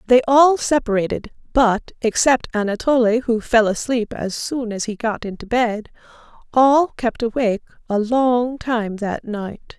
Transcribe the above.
They all separated, but, except Anatole, who fell asleep as soon as he got into bed, all kept awake a long time that night.